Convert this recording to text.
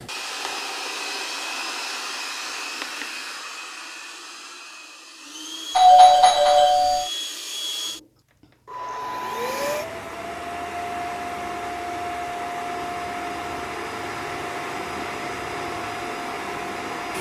(no speech)